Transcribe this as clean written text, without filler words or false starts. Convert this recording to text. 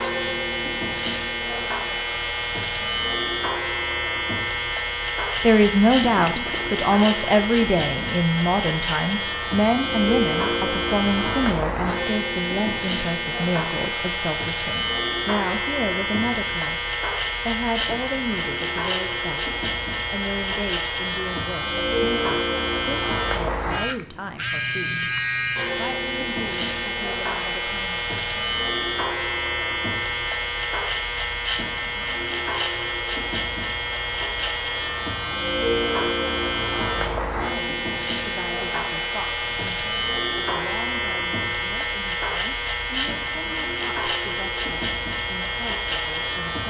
There is no doubt that almost every day in modern times, men and women are performing similar and scarcely less impressive miracles of self-restraint. Now here was another class that had all they needed of the world's best, and were engaged in doing work that counted. This was no time for food. Quietly indeed had he allowed the conversation. Their time was divided between clock and incense, as a long garden instrument in his hand, and he had somehow caught the death note in the star circles when it